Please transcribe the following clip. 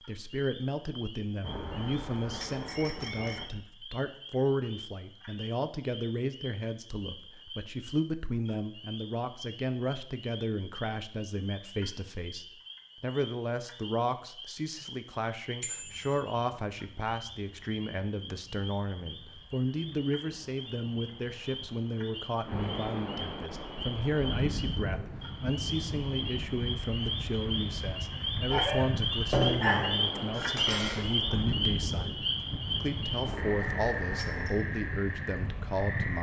Their spirit melted within them, and Euphemus sent forth the dove to dart forward in flight, and they all together raised their heads to look. But she flew between them, and the rocks again rushed together and crashed as they met face to face. Nevertheless, the rocks, ceaselessly clashing, shore off as she passed the extreme end of the stern ornament. For indeed the river saved them with their ships when they were caught in a violent tempest. From here an icy breath, unceasingly issuing from the chill recess, ever forms a glistening mountain which melts again beneath the midday sun. Cleite held forth all this and boldly urged them to call to mind